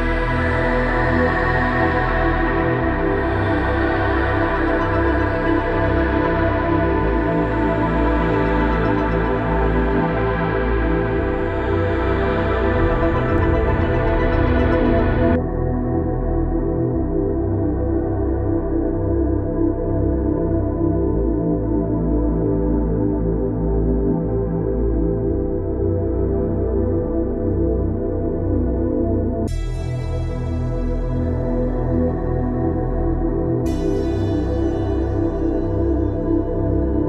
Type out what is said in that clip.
(no speech)